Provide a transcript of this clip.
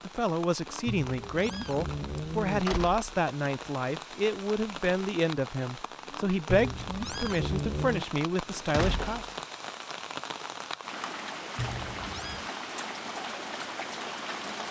The fellow was exceedingly grateful, for had he lost that ninth life it would have been the end of him, so he begged permission to furnish me with the stylish cup.